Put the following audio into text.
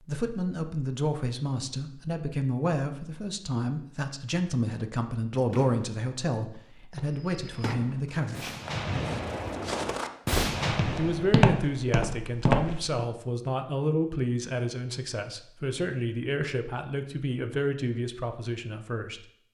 The footman opened the door for his master, and I became aware for the first time that a gentleman had accompanied Lord Loring to the hotel and had waited for him in the carriage. He was very enthusiastic, and Tom himself was not a little pleased at his own success, for certainly the airship had looked to be a very dubious proposition at first.